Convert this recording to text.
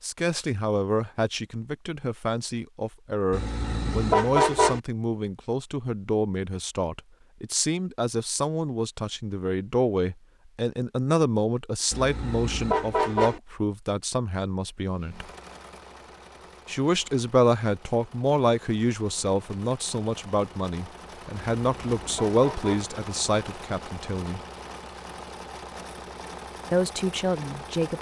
Scarcely, however, had she convicted her fancy of error when the noise of something moving close to her door made her start. It seemed as if someone was touching the very doorway, and in another moment a slight motion of the lock proved that some hand must be on it. She wished Isabella had talked more like her usual self and not so much about money, and had not looked so well pleased at the sight of Captain Tilney. Those two children, Jacob